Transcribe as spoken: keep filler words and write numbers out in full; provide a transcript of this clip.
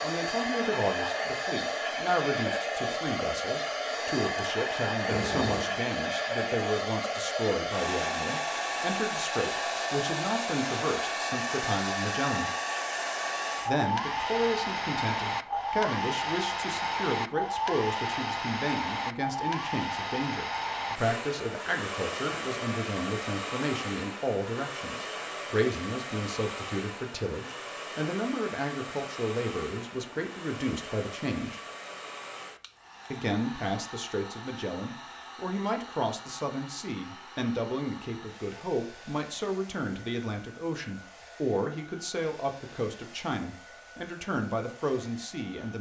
On the twentieth of August the fleet, now reduced to three vessels, two of the ships having been so much damaged that they were at once destroyed by the enemy, entered the strait, which had not been traversed since the time of Magellan. Then, victorious and contented, Cavendish wished to secure the great spoils which he was conveying against any chance of danger. The practice of agriculture was undergoing a transformation in all directions. Grazing was being substituted for tillage, and the number of agricultural laborers was greatly reduced by the change. Again past the Straits of Magellan, or he might cross the Southern Sea, and doubling the Cape of Good Hope, might so return to the Atlantic Ocean, or he could sail up the coast of China, and return by the Frozen Sea and the